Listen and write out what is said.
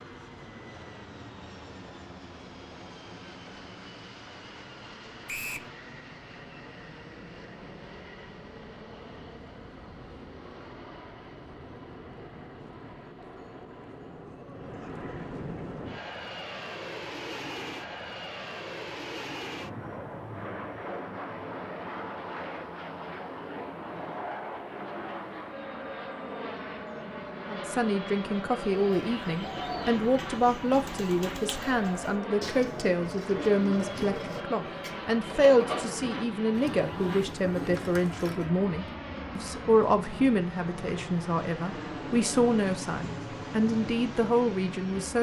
Sunny drinking coffee all the evening, and walked about loftily with his hands under the coattails of the German's black cloth, and failed to see even a nigger who wished him a deferential good morning. Or of human habitations, however, we saw no sign, and indeed the whole region was so